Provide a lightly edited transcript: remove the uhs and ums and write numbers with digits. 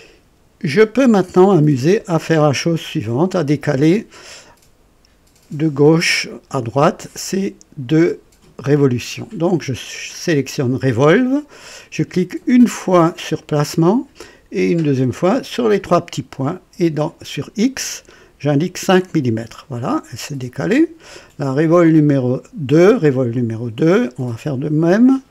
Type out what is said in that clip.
Je peux maintenant m'amuser à faire la chose suivante, à décaler de gauche à droite ces deux révolutions. Donc je sélectionne Revolve, je clique une fois sur Placement et une deuxième fois sur les trois petits points. Et sur X, j'indique 5 mm. Voilà, elle s'est décalée. La Revolve numéro 2, on va faire de même.